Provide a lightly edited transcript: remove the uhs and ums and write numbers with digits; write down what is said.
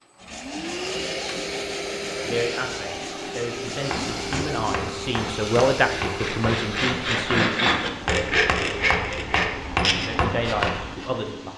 Here at Assex, there is consensus that the human eye seems so well adapted to promoting deep consumer daylight to others.